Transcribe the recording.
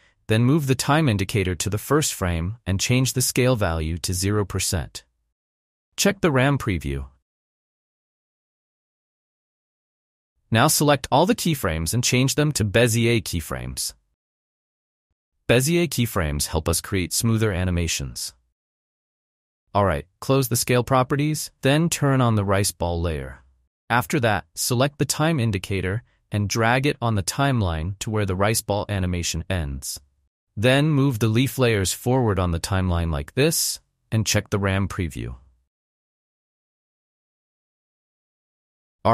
Then move the time indicator to the first frame and change the scale value to 0%. Check the RAM preview. Now select all the keyframes and change them to Bezier keyframes. Bezier keyframes help us create smoother animations. Alright, close the scale properties, then turn on the rice ball layer. After that, select the time indicator and drag it on the timeline to where the rice ball animation ends. Then move the leaf layers forward on the timeline like this, and check the RAM preview.